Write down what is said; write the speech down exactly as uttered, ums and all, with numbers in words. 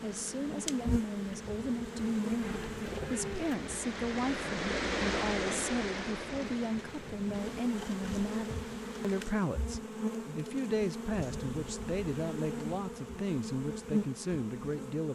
As soon as a young man is old enough to be married, his parents seek a wife for him, and all is settled before the young couple know anything of the matter. And their palates. A few days passed in which they did not make lots of things in which they consumed a great deal of